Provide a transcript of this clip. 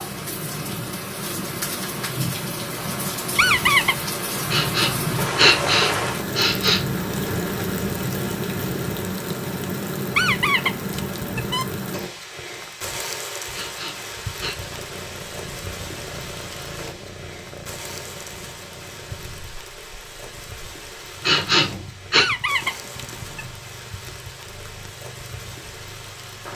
(no speech)